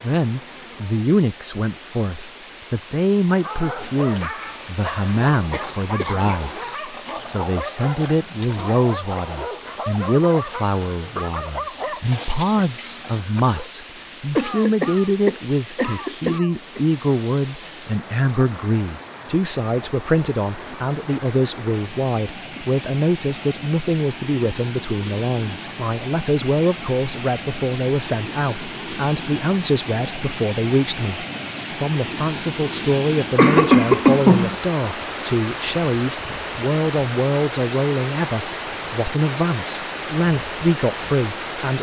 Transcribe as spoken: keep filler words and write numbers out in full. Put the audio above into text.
Then the eunuchs went forth, that they might perfume the hammam for the brides. So they scented it with rose water, and willow flower water, and pods of musk, and fumigated it with kekili, eaglewood, and ambergris. Two sides were printed on, and the others ruled wide, with a notice that nothing was to be written between the lines. My letters were of course read before they were sent out, and the answers read before they reached me. From the fanciful story of the Magi following a star, to Shelley's world on worlds are rolling ever, what an advance! Length we got free, and